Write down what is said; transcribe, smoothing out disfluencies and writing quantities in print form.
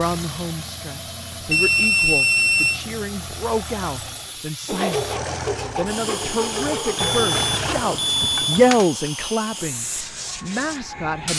On the home stretch, they were equal. The cheering broke out, then silence, then another terrific burst, shouts, yells, and clapping. Mascot had